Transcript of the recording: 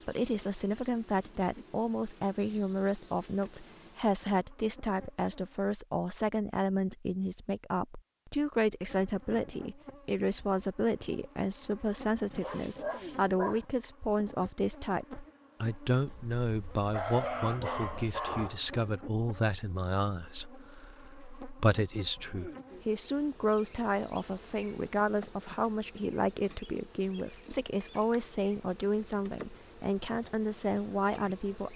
but it is a significant fact that almost every humorist of note has had this type as the first or second element in his makeup. Too great excitability, irresponsibility, and supersensitiveness are the weakest points of this type. I don't know by what wonderful gift you discovered all that in my eyes, but it is true. He soon grows tired of a thing regardless of how much he liked it to begin with. Zig is always saying or doing something, and can't understand why other people